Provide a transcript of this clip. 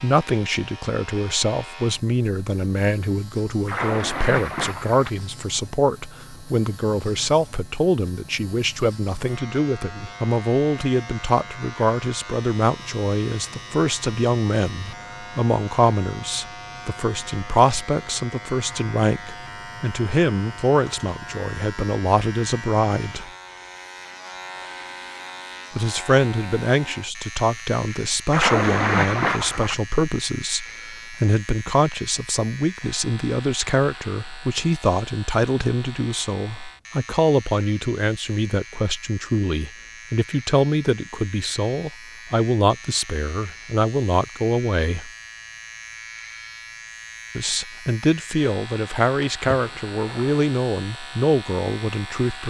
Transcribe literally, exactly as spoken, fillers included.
Nothing, she declared to herself, was meaner than a man who would go to a girl's parents or guardians for support, when the girl herself had told him that she wished to have nothing to do with him. From of old he had been taught to regard his brother Mountjoy as the first of young men among commoners, the first in prospects and the first in rank, and to him Florence Mountjoy had been allotted as a bride. But his friend had been anxious to talk down this special young man for special purposes, and had been conscious of some weakness in the other's character which he thought entitled him to do so. I call upon you to answer me that question truly, and if you tell me that it could be so, I will not despair, and I will not go away. And did feel that if Harry's character were really known, no girl would in truth